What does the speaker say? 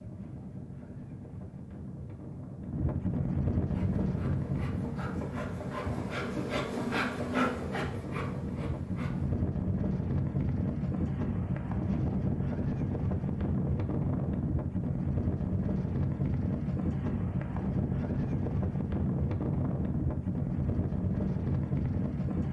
(no speech)